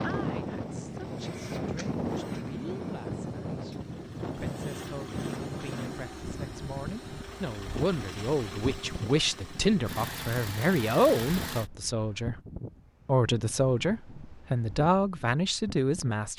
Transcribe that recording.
I had such a strange dream last night, the princess told the queen at breakfast next morning. No wonder the old witch wished the tinderbox for her very own, thought the soldier. Ordered the soldier, and the dog vanished to do his master's